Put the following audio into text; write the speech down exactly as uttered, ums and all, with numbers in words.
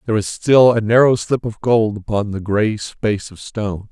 There was still a narrow slip of gold upon the gray space of stone.